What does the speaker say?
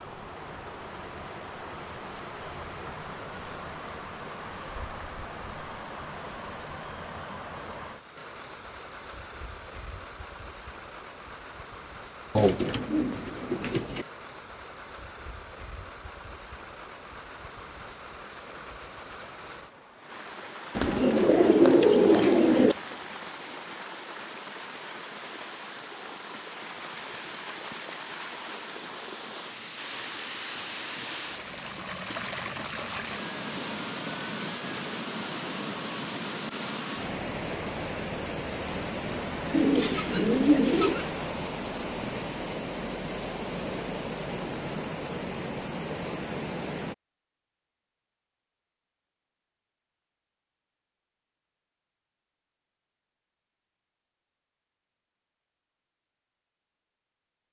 Oh.